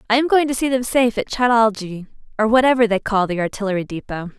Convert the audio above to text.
I am going to see them safe at Chalalji, or whatever they call the artillery depot.